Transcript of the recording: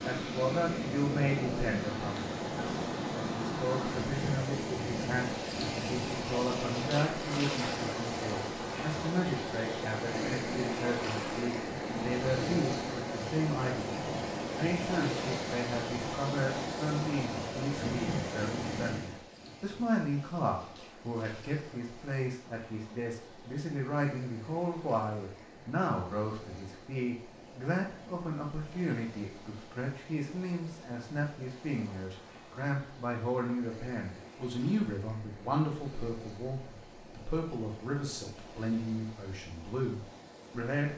And for that, you may intend the store professionally in his hand, keeping solar panel directly visible in view. And imagine Craig campaigning listeners in a city they were reached with the same idea. And in turn, they have discovered a means to escape their insanity. The smiling clerk, who had kept his place at his desk, busily writing the whole while, now rose to his feet, glad of an opportunity to stretch his limbs and snap his fingers, cramped by holding the pen. It was a new river with wonderful purple water, the purple of river silk blending with ocean blue. Red